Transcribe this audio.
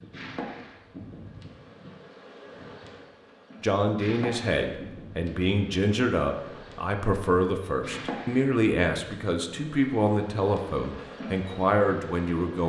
John Dean his head and being gingered up, I prefer the first. Merely asked because two people on the telephone inquired when you were going